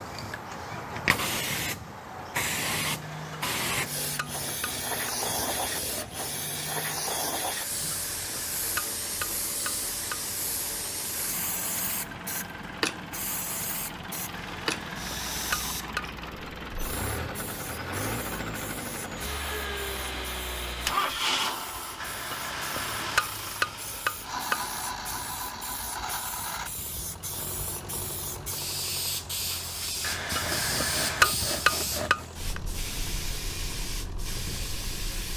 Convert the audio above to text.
(no speech)